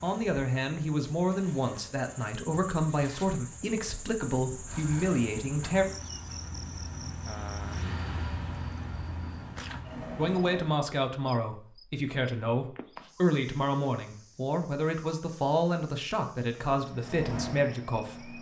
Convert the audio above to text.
On the other hand, he was more than once that night overcome by a sort of inexplicable, humiliating terror. Going away to Moscow tomorrow, if you care to know, early tomorrow morning, or whether it was the fall and the shock that had caused the fit in Smerdyakov.